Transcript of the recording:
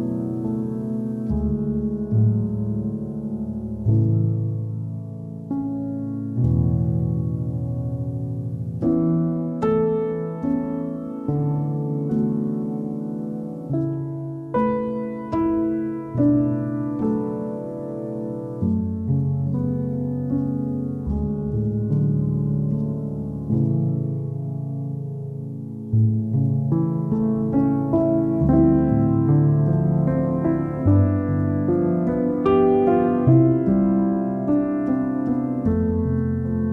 (no speech)